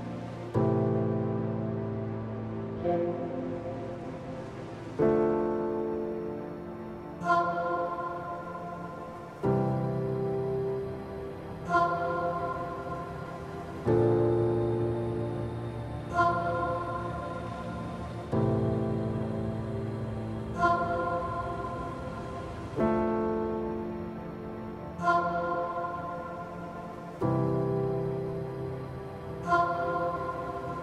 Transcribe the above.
(no speech)